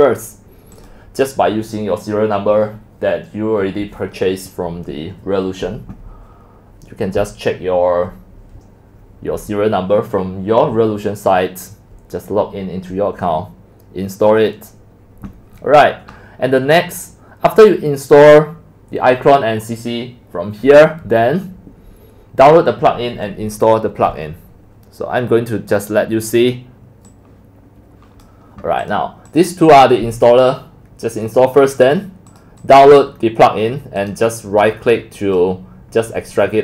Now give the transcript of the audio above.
First, just by using your serial number that you already purchased from the Revolution, you can just check your serial number from your Revolution site. Just log into your account, install it. Alright, and the next, after you install the Icron and CC from here, then download the plugin and install the plugin. So I'm going to just let you see. Alright, now these two are the installer. Just install first, then download the plugin and just right click to just extract it